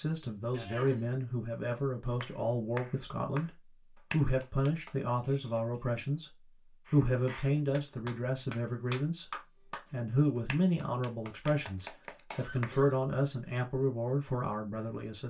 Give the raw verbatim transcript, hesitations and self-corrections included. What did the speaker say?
of those very men who have ever opposed all war with Scotland, who have punished the authors of our oppressions, who have obtained us the redress of every grievance, and who, with many honorable expressions, have conferred on us an ample reward for our brotherly assistance.